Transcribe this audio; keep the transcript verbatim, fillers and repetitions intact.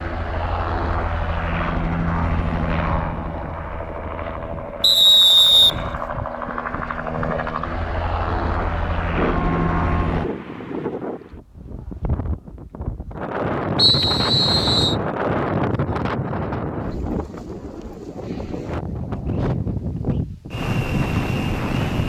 (no speech)